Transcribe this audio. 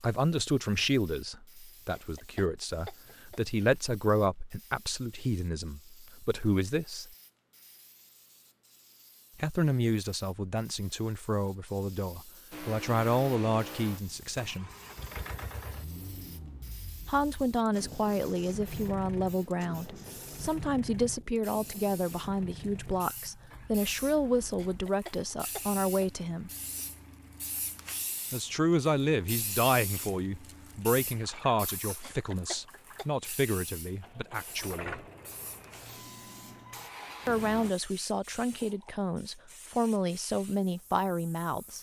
I've understood from Shielders, that was the curate, sir, that he lets her grow up in absolute heathenism. But who is this? Catherine amused herself with dancing to and fro before the door, while I tried all the large keys in succession. Hans went on as quietly as if he were on level ground. Sometimes he disappeared altogether behind the huge blocks, then a shrill whistle would direct us on our way to him. As true as I live, he's dying for you, breaking his heart at your fickleness. Not figuratively, but actually. Around us we saw truncated cones, formerly so many fiery mouths.